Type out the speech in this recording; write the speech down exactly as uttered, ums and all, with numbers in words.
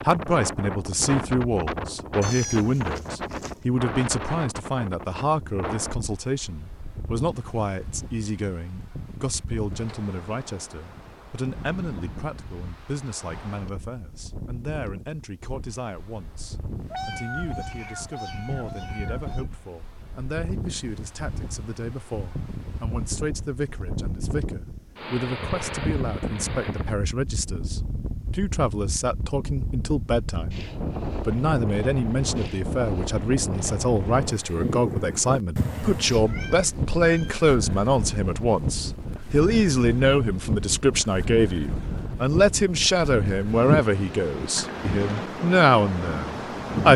Had Bryce been able to see through walls or hear through windows, he would have been surprised to find that the harker of this consultation was not the quiet, easygoing, gossipy old gentleman of Wrychester, but an eminently practical and businesslike man of affairs. And there an entry caught his eye at once, and he knew that he had discovered more than he had ever hoped for. And there he pursued his tactics of the day before, and went straight to the vicarage and its vicar, with a request to be allowed to inspect the parish registers. Two travellers sat talking until bedtime, but neither made any mention of the affair which had recently set all Wrychester agog with excitement. "Put your best plain clothes man on to him at once. He'll easily know him from the description I gave you, and let him shadow him wherever he goes. Him now and then. I